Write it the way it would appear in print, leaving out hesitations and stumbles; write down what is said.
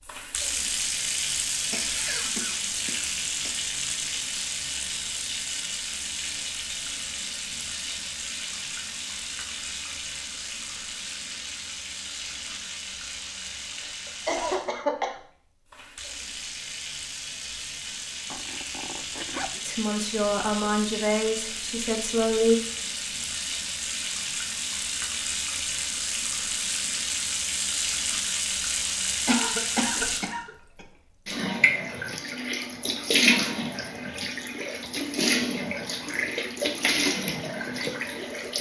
To Monsieur Armand Gervais, she said slowly.